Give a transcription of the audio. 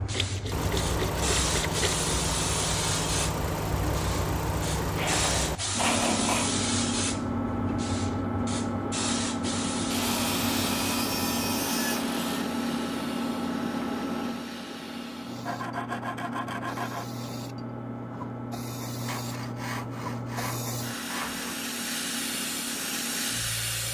(no speech)